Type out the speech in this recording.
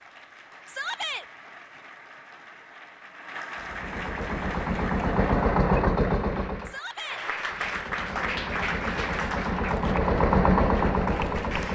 Stop it! Stop it!